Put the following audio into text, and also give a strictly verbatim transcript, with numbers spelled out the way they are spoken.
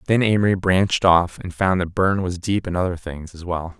Then Amory branched off and found that Byrne was deep in other things as well.